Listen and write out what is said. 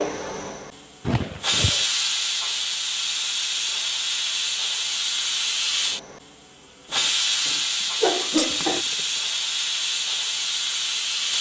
(no speech)